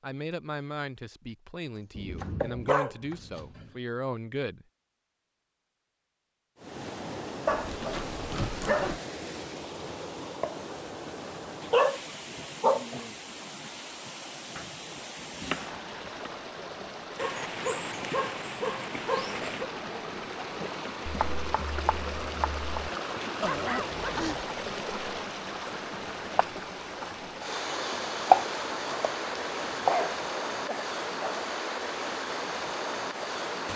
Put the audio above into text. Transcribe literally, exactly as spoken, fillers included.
I made up my mind to speak plainly to you, and I'm going to do so, for your own good.